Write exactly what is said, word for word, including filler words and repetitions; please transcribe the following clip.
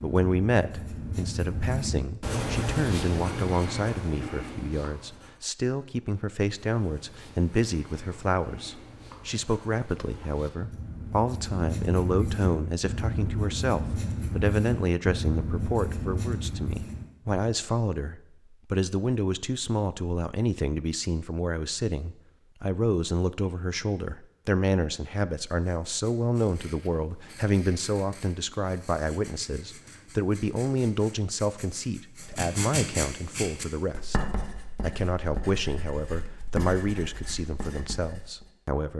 But when we met, instead of passing, she turned and walked alongside of me for a few yards, still keeping her face downwards and busied with her flowers. She spoke rapidly, however, all the time in a low tone as if talking to herself, but evidently addressing the purport of her words to me. My eyes followed her, but as the window was too small to allow anything to be seen from where I was sitting, I rose and looked over her shoulder. Their manners and habits are now so well known to the world, having been so often described by eyewitnesses, that it would be only indulging self-conceit to add my account in full to the rest. I cannot help wishing, however, that my readers could see them for themselves. However,